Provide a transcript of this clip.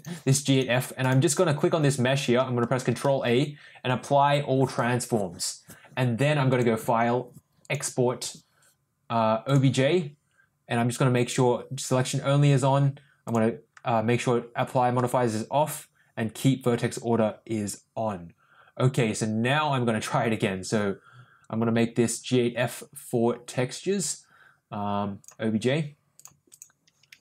this G8F, and I'm just going to click on this mesh here. I'm going to press Control A and apply all transforms. And then I'm going to go File, Export, OBJ, and I'm just going to make sure selection only is on. I'm going to make sure apply modifiers is off and keep vertex order is on. Okay, so now I'm going to try it again. So I'm going to make this G8F for textures, OBJ,